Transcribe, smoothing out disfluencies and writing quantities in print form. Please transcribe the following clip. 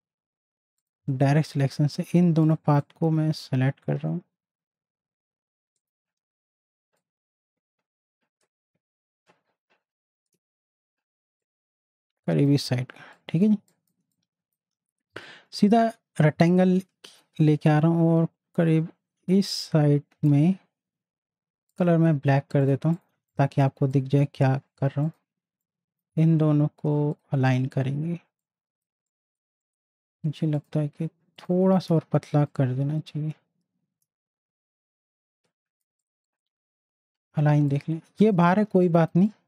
Direct selection से इन दोनों path को मैं सेलेक्ट कर रहा हूँ। करीब इस साइड का, ठीक है जी। सीधा रेक्टेंगल लेके आ रहा हूँ और करीब इस साइड में कलर मैं ब्लैक कर देता हूँ ताकि आपको दिख जाए क्या कर रहा हूँ। इन दोनों को अलाइन करेंगे। मुझे लगता है कि थोड़ा सा और पतला कर देना चाहिए। अलाइन देख लें, ये बाहर है, कोई बात नहीं,